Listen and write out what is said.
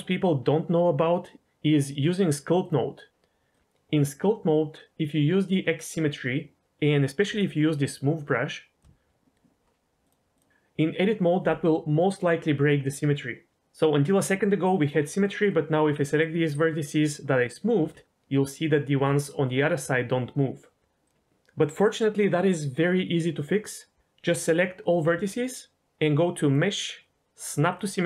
people don't know about is using sculpt mode. In sculpt mode, if you use the X symmetry, and especially if you use the smooth brush, in edit mode that will most likely break the symmetry. So until a second ago we had symmetry, but now if I select these vertices that I smoothed, you'll see that the ones on the other side don't move. But fortunately that is very easy to fix. Just select all vertices and go to Mesh, Snap to Symmetry.